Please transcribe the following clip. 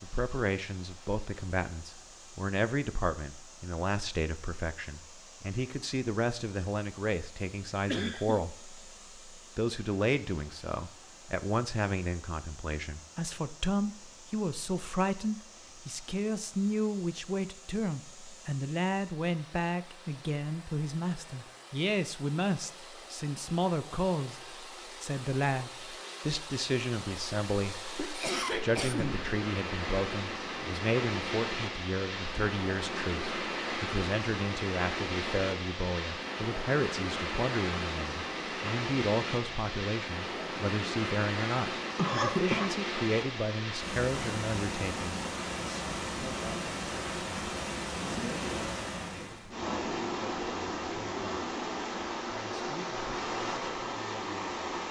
The preparations of both the combatants were in every department in the last state of perfection, and he could see the rest of the Hellenic race taking sides in the quarrel, those who delayed doing so at once having it in contemplation. As for Tom, he was so frightened he scarce knew which way to turn, and the lad went back again to his master. "Yes, we must, since mother calls," said the lad. This decision of the assembly, judging that the treaty had been broken, was made in the 14th year of the 30 years' truce, which was entered into after the affair of Euboea. For the pirates used to plunder one another, and indeed all coast populations, whether seafaring or not. The deficiency created by the miscarriage of an undertaking